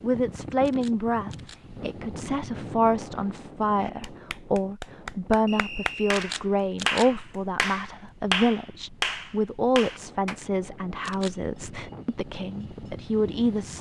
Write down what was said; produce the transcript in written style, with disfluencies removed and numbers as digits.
With its flaming breath, it could set a forest on fire, or burn up a field of grain, or, for that matter, a village, with all its fences and houses. The king that he would either